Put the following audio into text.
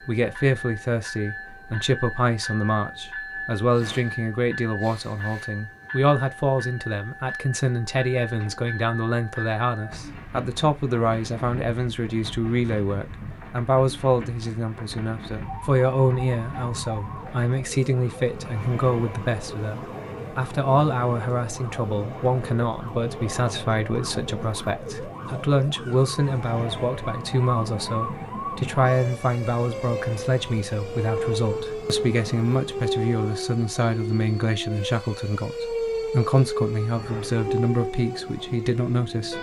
We get fearfully thirsty and chip up ice on the march, as well as drinking a great deal of water on halting. We all had falls into them, Atkinson and Teddy Evans going down the length of their harness. At the top of the rise I found Evans reduced to relay work, and Bowers followed his example soon after. For your own ear, also, I am exceedingly fit and can go with the best of them. After all our harassing trouble, one cannot but be satisfied with such a prospect. At lunch, Wilson and Bowers walked back 2 miles or so, to try and find Bowers' broken sledge meter without result. Must be getting a much better view of the southern side of the main glacier than Shackleton got, and consequently have observed a number of peaks which he did not notice.